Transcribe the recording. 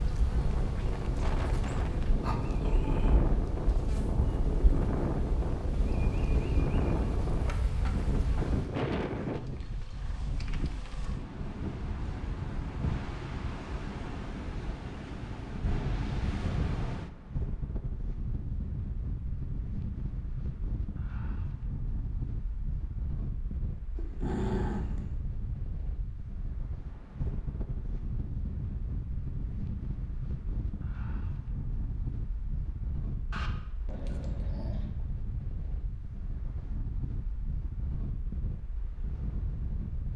(no speech)